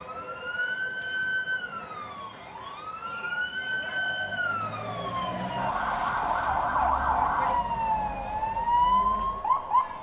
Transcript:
(no speech)